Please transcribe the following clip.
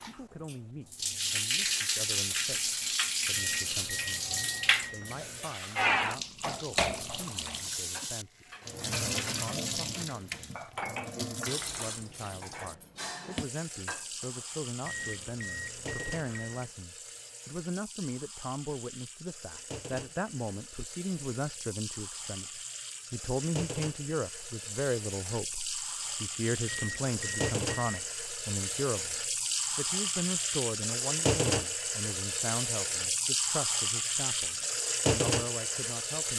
people could only meet and miss each other in the face, said Mr. Templeton again, they might find there was not a goal in them they would fancy. All talking nonsense. It was a good, loving child at heart. It was empty, though the children ought to have been there, preparing their lessons. It was enough for me that Tom bore witness to the fact that at that moment proceedings were thus driven to extremity. He told me he came to Europe with very little hope. He feared his complaint had become chronic and incurable, but he has been restored in a wonderful way and is in sound health and distrust of his scaffold. And although I could not help him